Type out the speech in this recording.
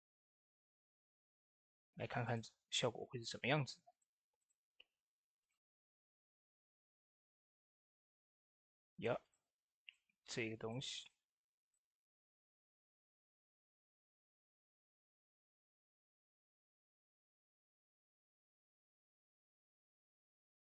来看看效果会是什么样子。呀，这个东西，